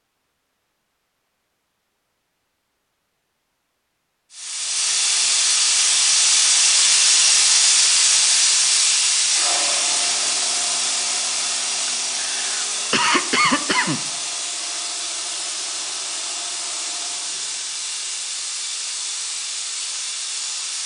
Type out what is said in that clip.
(no speech)